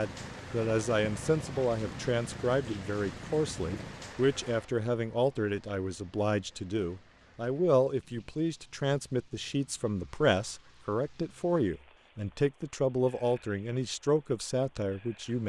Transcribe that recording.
that as I am sensible I have transcribed it very coarsely, which after having altered it I was obliged to do, I will, if you please to transmit the sheets from the press, correct it for you, and take the trouble of altering any stroke of satire which you may